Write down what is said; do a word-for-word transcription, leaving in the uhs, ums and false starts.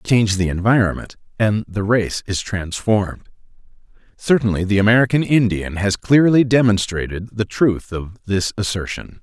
Change the environment, and the race is transformed. Certainly, the American Indian has clearly demonstrated the truth of this assertion.